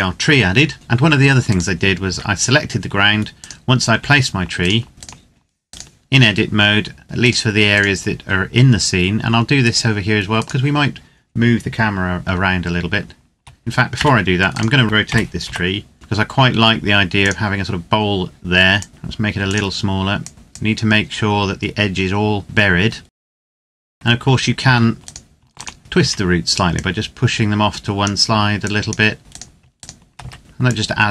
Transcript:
our tree added. And one of the other things I did was I selected the ground. Once I placed my tree in edit mode, at least for the areas that are in the scene, and I'll do this over here as well because we might move the camera around a little bit. In fact, before I do that, I'm going to rotate this tree because I quite like the idea of having a sort of bowl there. Let's make it a little smaller. You need to make sure that the edge is all buried. And of course you can twist the roots slightly by just pushing them off to one side a little bit. And that just adds